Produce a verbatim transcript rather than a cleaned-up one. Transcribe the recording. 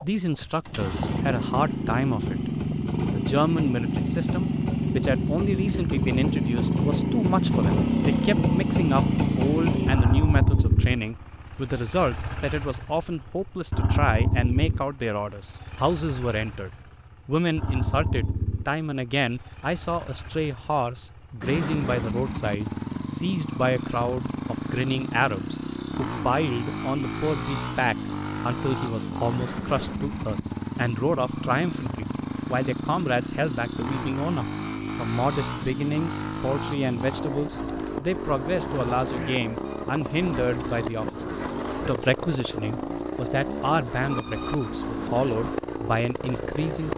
These instructors had a hard time of it. The German military system, which had only recently been introduced, was too much for them. They kept mixing up the old and the new methods of training, with the result that it was often hopeless to try and make out their orders. Houses were entered, women insulted. Time and again, I saw a stray horse grazing by the roadside, seized by a crowd of grinning Arabs who piled on the poor beast's back until he was almost crushed to earth, and rode off triumphantly, while their comrades held back the weeping owner. From modest beginnings, poultry and vegetables, they progressed to a larger game, unhindered by the officers. The requisitioning was that our band of recruits were followed by an increasing